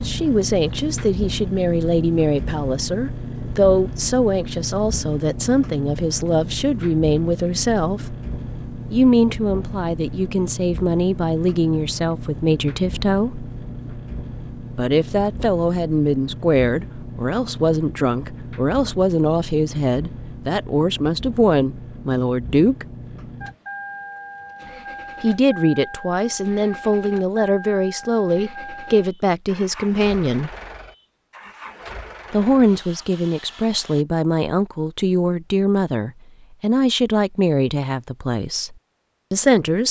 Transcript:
She was anxious that he should marry Lady Mary Palliser, though so anxious also that something of his love should remain with herself. "You mean to imply that you can save money by leaguing yourself with Major Tifto?" "But if that fellow hadn't been squared, or else wasn't drunk, or else wasn't off his head, that 'orse must have won, my Lord Duke." He did read it twice, and then, folding the letter very slowly, gave it back to his companion. "The horns was given expressly by my uncle to your dear mother, and I should like Mary to have the place." Dissenters